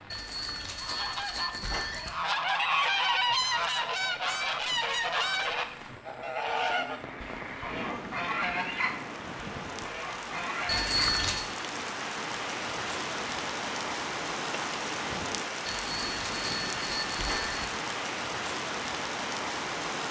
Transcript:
(no speech)